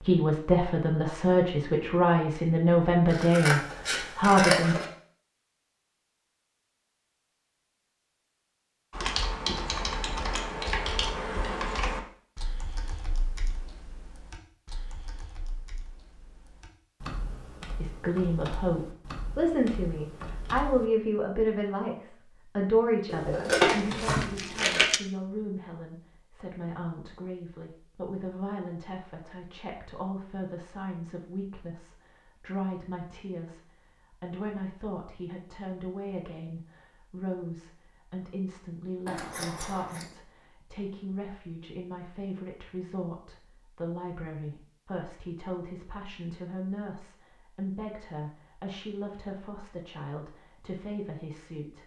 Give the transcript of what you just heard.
He was deafer than the surges which rise in the November day, harder than... His gleam of hope. Listen to me. I will give you a bit of advice. Adore each other. You must return to your room, Helen, said my aunt gravely, but with a violent effort I checked all further signs of weakness, dried my tears, and when I thought he had turned away again, rose and instantly left the apartment, taking refuge in my favourite resort, the library. First he told his passion to her nurse, and begged her, as she loved her foster child, to favour his suit.